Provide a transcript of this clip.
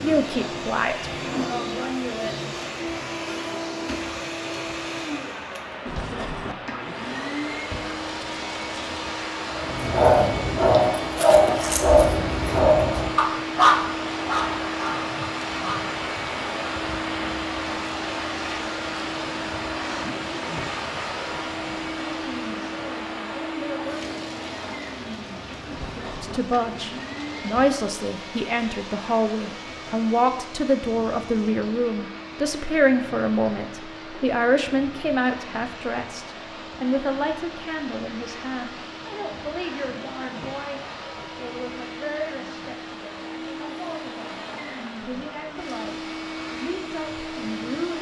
You keep quiet. To budge. Noiselessly, he entered the hallway and walked to the door of the rear room, disappearing for a moment. The Irishman came out half-dressed, and with a lighted candle in his hand. I don't believe you're a darn boy. You look very respectable. Putting out the light, leaped up and drew